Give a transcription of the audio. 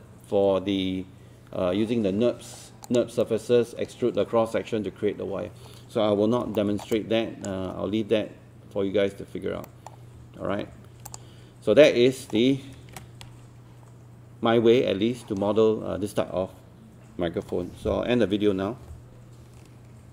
for the using the NURBS surfaces, extrude the cross section to create the wire. So I will not demonstrate that. I'll leave that for you guys to figure out. All right. So that is my way, at least, to model this type of microphone. So I'll end the video now.